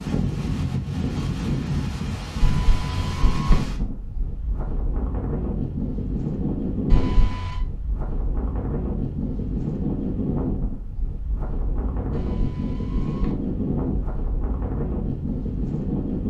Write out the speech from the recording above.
(no speech)